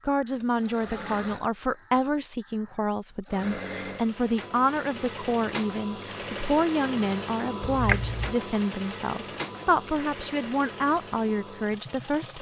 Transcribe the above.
guards of Monjor the Cardinal are forever seeking quarrels with them, and for the honor of the Corps even, the poor young men are obliged to defend themselves. Thought perhaps you had worn out all your courage the first time.